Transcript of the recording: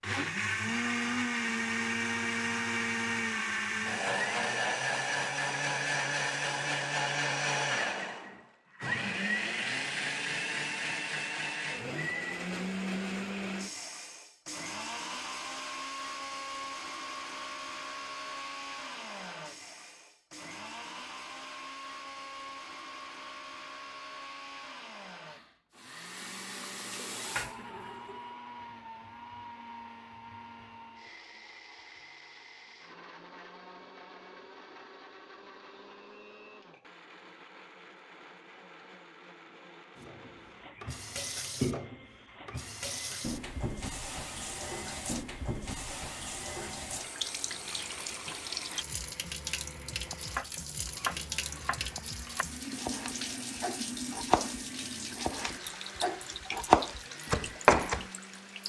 (no speech)